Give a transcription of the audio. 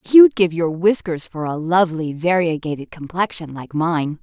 You'd give your whiskers for a lovely variegated complexion like mine.